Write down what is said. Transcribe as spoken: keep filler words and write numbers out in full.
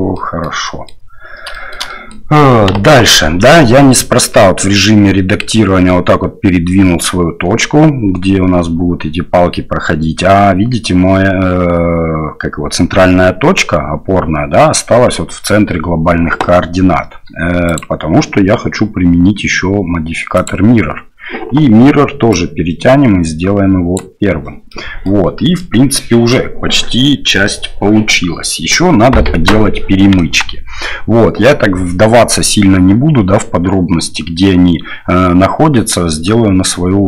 Хорошо. Дальше, да, я неспроста вот в режиме редактирования вот так вот передвинул свою точку, где у нас будут эти палки проходить. А видите, моя э, как его, центральная точка, опорная, да, осталась вот в центре глобальных координат. Э, потому что я хочу применить еще модификатор Mirror. И Mirror тоже перетянем и сделаем его первым. Вот, и в принципе уже почти часть получилась. Еще надо поделать перемычки. Вот, я так вдаваться сильно не буду, да, в подробности, где они э, находятся, сделаю на свое